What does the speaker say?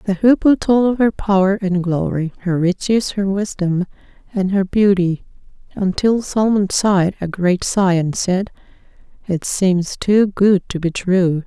The hoopoe told of her power and glory, her riches, her wisdom, and her beauty, until Solomon sighed a great sigh and said, "It seems too good to be true."